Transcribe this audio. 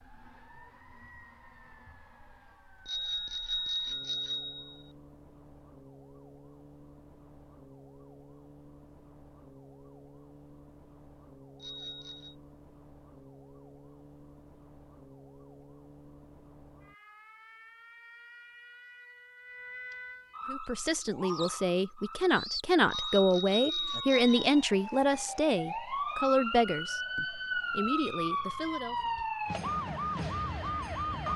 Who persistently will say, we cannot go away. Here in the entry, let us stay. Colored beggars. Immediately, the Philadelphia...